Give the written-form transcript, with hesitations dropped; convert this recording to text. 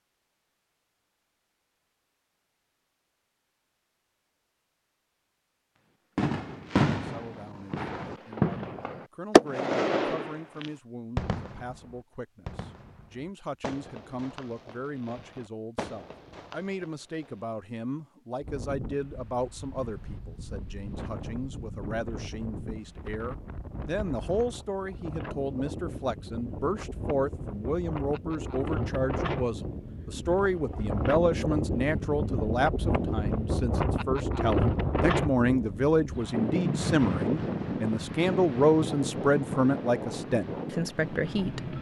Settle down and remember, Colonel Gray was recovering from his wound with a passable quickness. James Hutchins had come to look very much his old self. I made a mistake about him, like as I did about some other people, said James Hutchins with a rather shamefaced air. Then the whole story he had told Mr. Flexen burst forth from William Roper's overcharged bosom, the story with the embellishments natural to the lapse of time since its first telling. Next morning the village was indeed simmering, and the scandal rose and spread from it like a stench. Inspector Heat